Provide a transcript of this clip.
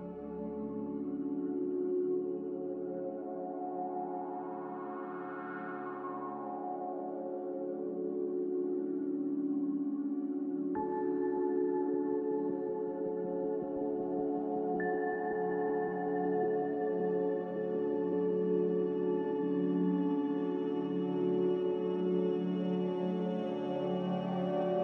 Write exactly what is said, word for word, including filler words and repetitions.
(no speech)